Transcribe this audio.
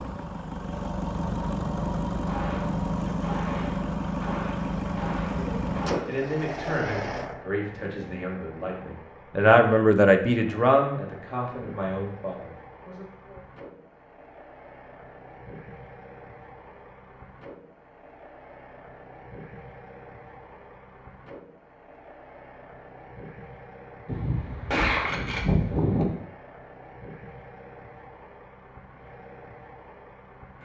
And then they return. Grief touches the young moon lightly, and I remember that I beat a drum at the coffin of my own father.